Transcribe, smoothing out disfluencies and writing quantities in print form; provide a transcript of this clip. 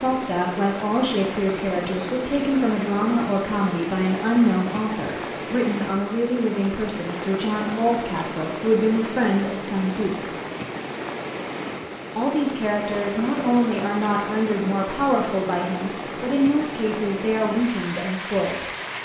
Falstaff, like all Shakespeare's characters, was taken from a drama or comedy by an unknown author, written on a really living person, Sir John Oldcastle, who had been a friend of some Duke. All these characters not only are not rendered more powerful by him, but in most cases they are weakened and spoiled.